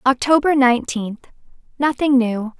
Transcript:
October 19th. Nothing new.